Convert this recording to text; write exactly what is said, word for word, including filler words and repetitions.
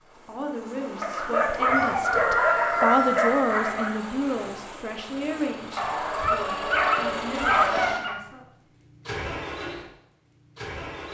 All the rooms swept and dusted, all the drawers and the bureaus freshly arranged, for, as Mrs. Hunt herself